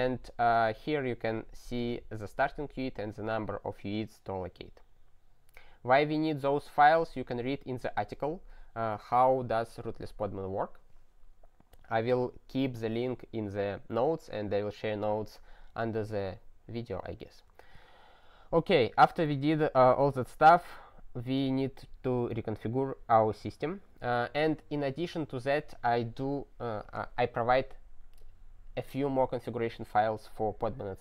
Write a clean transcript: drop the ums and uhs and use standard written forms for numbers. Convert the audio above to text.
And here you can see the starting UID and the number of UIDs to allocate. Why we need those files, you can read in the article how does rootless Podman work. I will keep the link in the notes, and I will share notes under the video, I guess. Okay, after we did all that stuff, we need to reconfigure our system, and in addition to that, I provide a few more configuration files for Podman